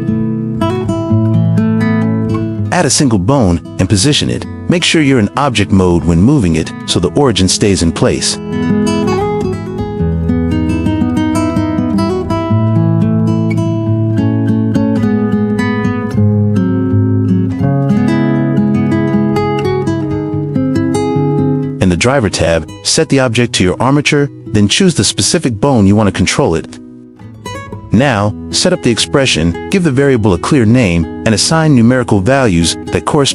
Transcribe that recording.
Add a single bone and position it. Make sure you're in object mode when moving it so the origin stays in place. In the Driver tab, set the object to your armature, then choose the specific bone you want to control it. Now, set up the expression, give the variable a clear name, and assign numerical values that correspond